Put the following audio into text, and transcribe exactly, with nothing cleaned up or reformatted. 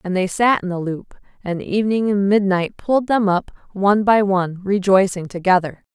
And they sat in the loop, and evening and midnight pulled them up one by one, rejoicing together.